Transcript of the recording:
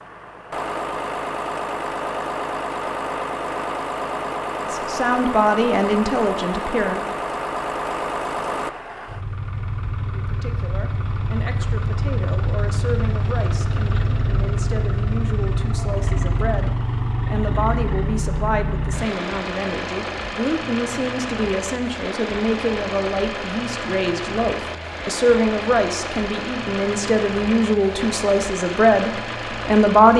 Sound body and intelligent appearance. In particular, an extra potato or a serving of rice can be eaten instead of the usual 2 slices of bread, and the body will be supplied with the same amount of energy. Gluten seems to be essential to the making of a light yeast-raised loaf. A serving of rice can be eaten instead of the usual 2 slices of bread, and the body